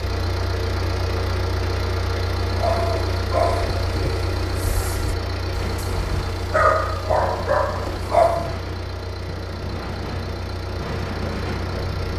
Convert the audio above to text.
(no speech)